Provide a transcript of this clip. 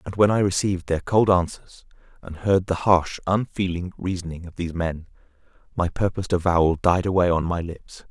And when I received their cold answers, and heard the harsh, unfeeling reasoning of these men, my purposed avowal died away on my lips,